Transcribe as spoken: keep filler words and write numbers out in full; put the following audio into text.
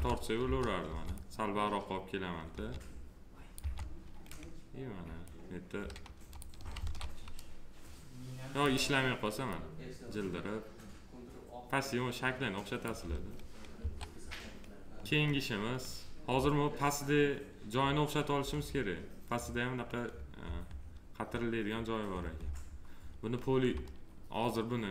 tortsa bo'laverardi mana. Sal baroqqa olib kelaman-da. E mana, bu yerda yo ishlamay qolsa mana, jildirib passiv shaklini o'xshatasizlar. Keyingi ishimiz, hozir bu pastda joyini o'xshatib olishimiz kerak. Pastda ham bunaqa qatiriladigan joyi bor ekan. Buni poli hozir buni